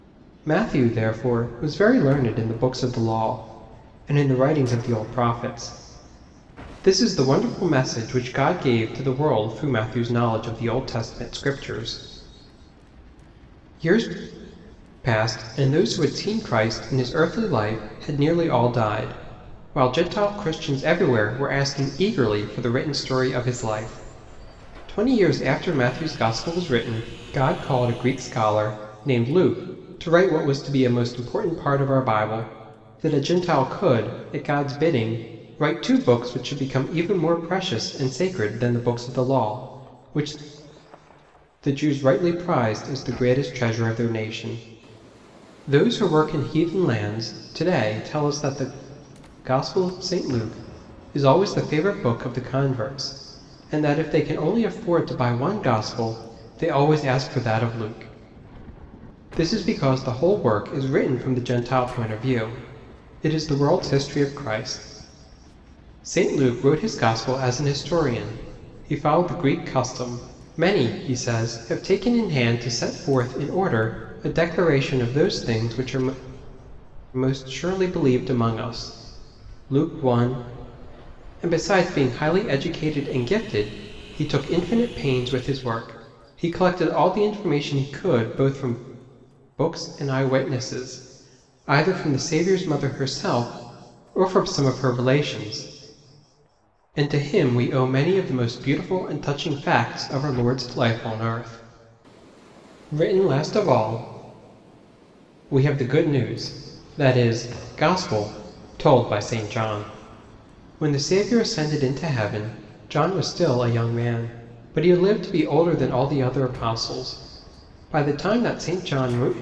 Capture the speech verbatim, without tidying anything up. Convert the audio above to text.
Matthew, therefore, was very learned in the books of the law, and in the writings of the old prophets. This is the wonderful message which God gave to the world through Matthew's knowledge of the Old Testament scriptures. Years passed, and those who had seen Christ in his earthly life had nearly all died, while Gentile Christians everywhere were asking eagerly for the written story of his life. Twenty years after Matthew's Gospel was written, God called a Greek scholar named Luke to write what was to be a most important part of our Bible, that a Gentile could, at God's bidding, write two books which should become even more precious and sacred than the books of the law, which the Jews rightly prized as the greatest treasure of their nation. Those who work in heathen lands today tell us that the Gospel of Saint Luke is always the favorite book of the converts, and that if they can only afford to buy one Gospel, they always ask for that of Luke. This is because the whole work is written from the Gentile point of view. It is the world's history of Christ. Saint Luke wrote his Gospel as an historian. He followed the Greek custom. Many, he says, have taken in hand to set forth in order a declaration of those things which are mo most surely believed among us. Luke one. And besides being highly educated and gifted, he took infinite pains with his work. He collected all the information he could, both from books and eyewitnesses, either from the Saviour's mother herself, or from some of her relations. And to him we owe many of the most beautiful and touching facts of our Lord's life on earth. Written last of all, we have the good news, that is, Gospel, told by Saint John. When the Savior ascended into heaven, John was still a young man, but he lived to be older than all the other apostles. By the time that Saint John wrote